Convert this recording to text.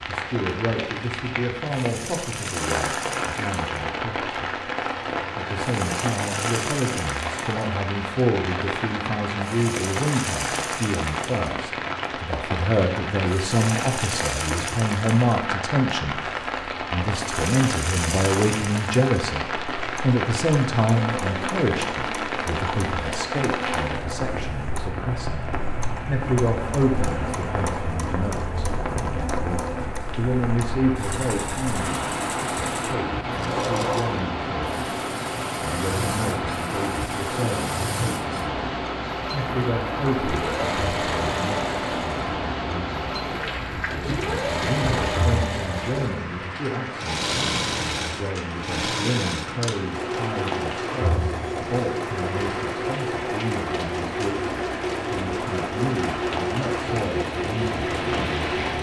do it right, this would be a far more profitable way of managing. At the same time, we apologise for not having forwarded the 3,000 rubles income beyond first. Beth had heard that there was some officer who was paying her marked attention, and this tormented him by awakening jealousy, and at the same time encouraged him with the hope of escape from the perception that was oppressing him. Nekhludoff opened the painting notes. The woman received her very kindly. Nekhludoff opened it. Good accent, wearing the best linen, clothes, ties, and stuff, all from the most expensive dealers in the group, and was not moved, and not sorry for anything.